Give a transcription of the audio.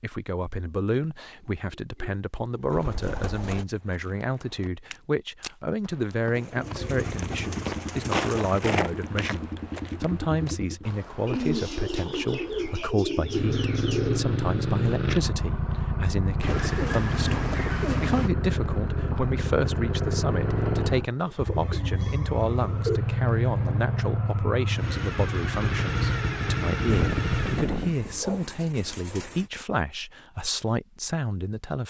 If we go up in a balloon, we have to depend upon the barometer as a means of measuring altitude, which, owing to the varying atmospheric conditions, is not a reliable mode of measurement. Sometimes these inequalities of potential are caused by heat, and sometimes by electricity, as in the case of a thunderstorm. We find it difficult when we first reach the summit to take enough of oxygen into our lungs to carry on the natural operations of the bodily functions. To my ear, I could hear simultaneously with each flash a slight sound in the telephone.